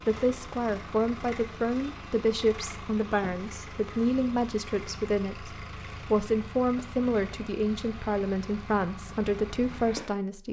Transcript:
With this square formed by the throne, the bishops, and the barons, with kneeling magistrates within it, was in form similar to the ancient parliament in France under the two first dynasties.